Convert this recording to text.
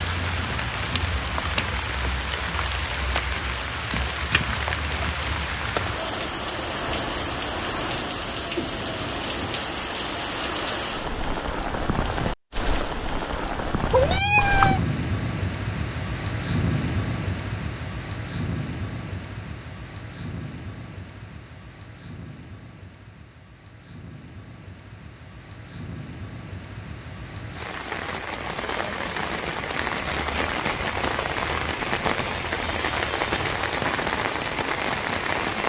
(no speech)